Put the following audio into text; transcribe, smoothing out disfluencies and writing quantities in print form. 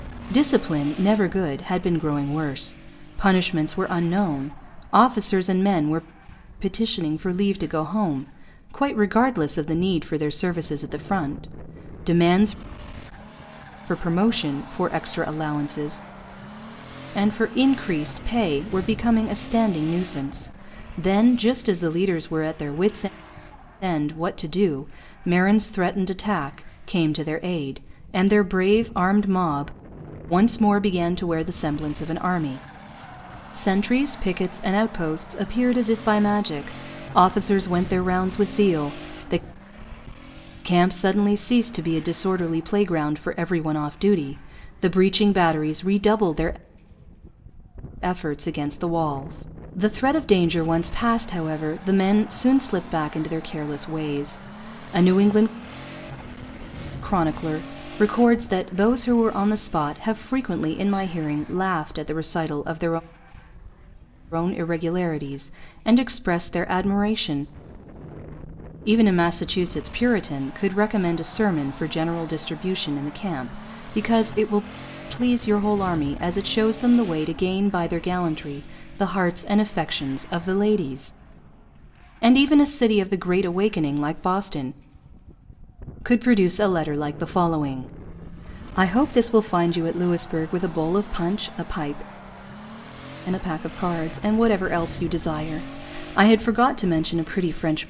Discipline, never good, had been growing worse. Punishments were unknown. Officers and men were petitioning for leave to go home, quite regardless of the need for their services at the front. Demands for promotion, for extra allowances, and for increased pay were becoming a standing nuisance. Then, just as the leaders were at their wits' end what to do, Marin's threatened attack came to their aid, and their brave armed mob once more began to wear the semblance of an army. Sentries, pickets, and outposts appeared as if by magic. Officers went their rounds with zeal. The camp suddenly ceased to be a disorderly playground for everyone off duty. The breaching batteries redoubled their efforts against the walls. The threat of danger once passed, however, the men soon slipped back into their careless ways. A New England chronicler records that those who were on the spot have frequently, in my hearing, laughed at the recital of their own irregularities and expressed their admiration. Even a Massachusetts Puritan could recommend a sermon for general distribution in the camp, because it will please your whole army, as it shows them the way to gain by their gallantry the hearts and affections of the ladies. And even a city of the Great Awakening like Boston could produce a letter like the following: I hope this will find you at Louisbourg with a bowl of punch, a pipe, and a pack of cards, and whatever else you desire. I had forgot to mention a pretty French